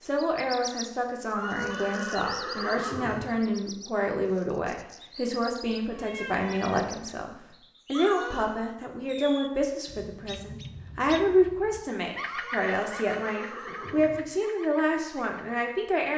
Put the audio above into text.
Several arrows had struck his armor, and glanced off, and Archie now turned and quietly rode away, his horse being protected by a male like himself. "And now, papa, that we are done with business for the present, I have a request to make," cried Elsie at length. "We have examined the last one, and I think I am